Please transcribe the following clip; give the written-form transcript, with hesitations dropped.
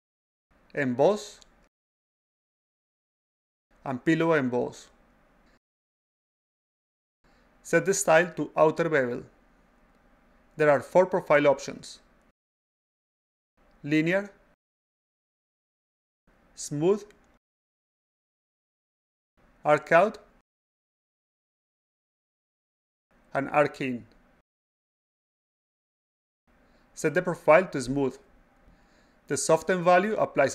emboss and pillow emboss. Set the style to outer bevel. There are 4 profile options: linear, smooth, arc out, and arc in. Set the profile to smooth. The soften value applies